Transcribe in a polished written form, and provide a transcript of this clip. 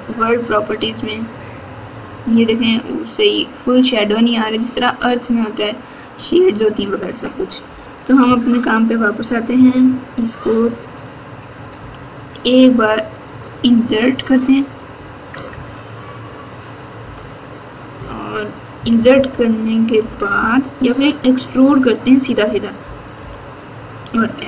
Word properties में ये देखें सही फुल शेडो नहीं आ रहा जिस तरह अर्थ में होता है, शेड्स होती हैं वगैरह सब कुछ। तो हम अपने काम पे वापस आते हैं, इसको एक बार इंसर्ट करते हैं और इंसर्ट करने के बाद या फिर एक्सट्रूड करते हैं सीधा सीधा और